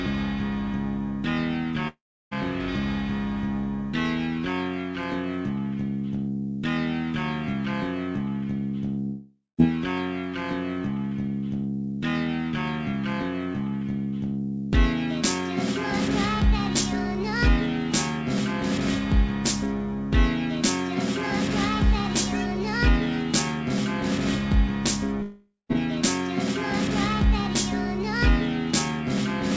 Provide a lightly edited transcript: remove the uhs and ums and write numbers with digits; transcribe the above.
(no speech)